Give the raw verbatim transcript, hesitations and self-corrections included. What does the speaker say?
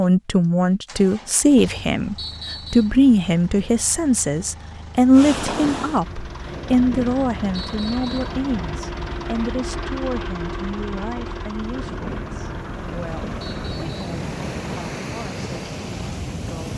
to want to save him, to bring him to his senses and lift him up and draw him to nobler aims and restore him to new life and usefulness. Well, we all have our